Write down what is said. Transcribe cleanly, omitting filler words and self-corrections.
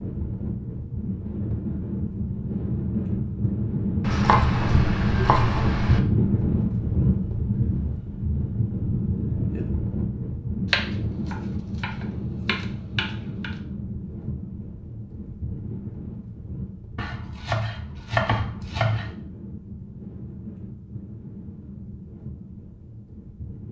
(no speech)